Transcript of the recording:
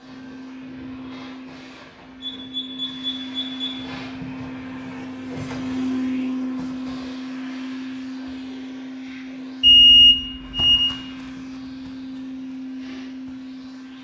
(no speech)